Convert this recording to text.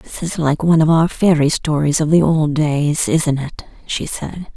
"This is like one of our fairy stories of the old days, isn't it?" she said.